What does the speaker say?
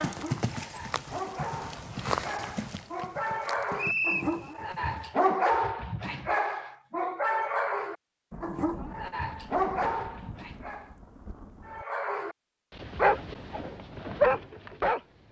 (no speech)